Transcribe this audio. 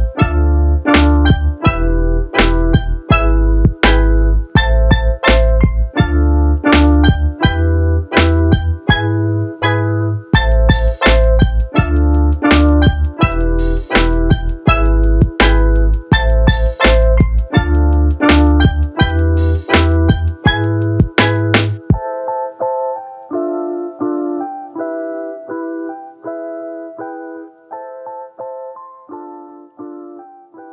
(no speech)